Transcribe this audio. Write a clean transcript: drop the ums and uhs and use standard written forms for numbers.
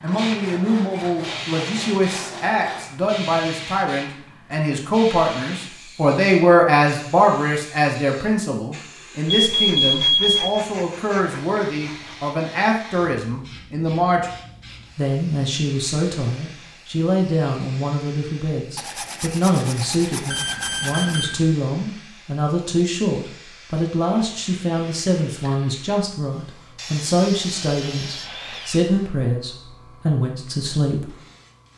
Among the innumerable flagitious acts done by this tyrant and his co-partners, for they were as barbarous as their principal, in this kingdom, this also occurs worthy of an aphorism in the margin. Then, as she was so tired, she lay down on one of the little beds, but none of them suited her. One was too long, another too short, but at last she found the 7th one was just right, and so she stayed in it, said her prayers, and went to sleep.